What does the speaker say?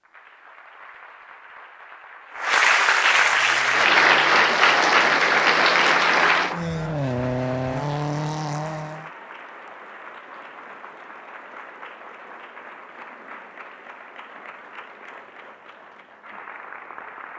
(no speech)